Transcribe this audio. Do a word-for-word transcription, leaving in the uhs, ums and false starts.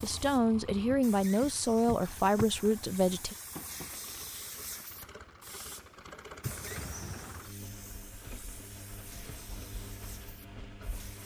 The stones adhering by no soil or fibrous roots of vegetation.